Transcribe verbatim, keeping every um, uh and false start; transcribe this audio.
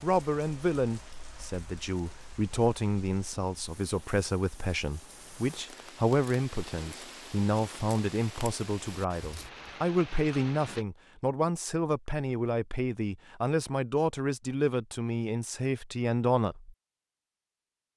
robber and villain," said the Jew, retorting the insults of his oppressor with passion, which, however impotent, he now found it impossible to bridle. "I will pay thee nothing, not one silver penny will I pay thee, unless my daughter is delivered to me in safety and honor."